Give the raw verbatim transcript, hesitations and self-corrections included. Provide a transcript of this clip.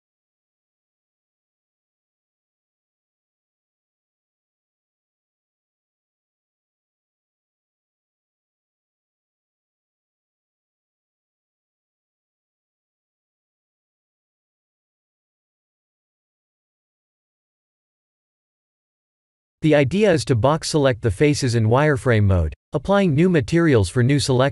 The idea is to box select the faces in wireframe mode, applying new materials for new select.